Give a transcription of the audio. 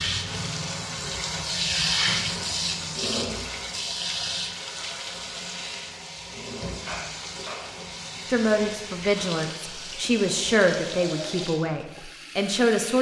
Motives for vigilance, she was sure that they would keep away, and showed a sort